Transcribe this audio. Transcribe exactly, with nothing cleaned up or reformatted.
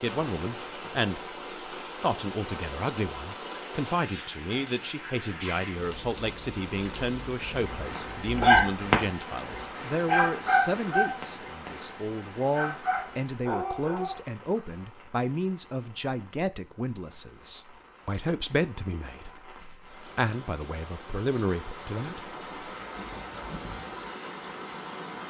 Yet one woman, and not an altogether ugly one, confided to me that she hated the idea of Salt Lake City being turned into a showplace for the amusement of the Gentiles. There were seven gates in this old wall, and they were closed and opened by means of gigantic windlasses. White Hope's bed to be made. And, by the way of a preliminary thought to that,